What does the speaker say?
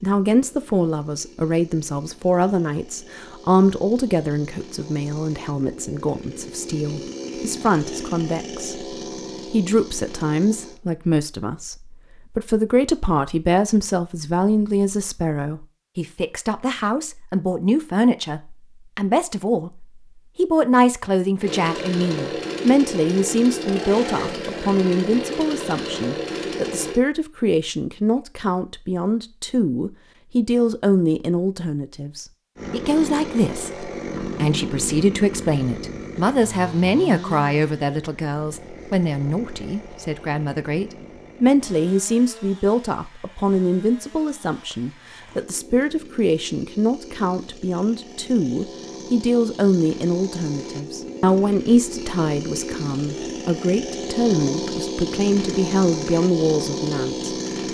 Now against the 4 lovers arrayed themselves 4 other knights, armed all together in coats of mail and helmets and gauntlets of steel. His front is convex. He droops at times, like most of us, but for the greater part he bears himself as valiantly as a sparrow. He fixed up the house and bought new furniture, and best of all, he bought nice clothing for Jack and Mina. Mentally he seems to be built up upon an invincible assumption that the spirit of creation cannot count beyond 2, he deals only in alternatives. It goes like this, and she proceeded to explain it. Mothers have many a cry over their little girls when they're naughty, said Grandmother Great. Mentally he seems to be built up upon an invincible assumption that the spirit of creation cannot count beyond 2, he deals only in alternatives. Now when Eastertide was come, a great tournament was proclaimed to be held beyond the walls of Nantes,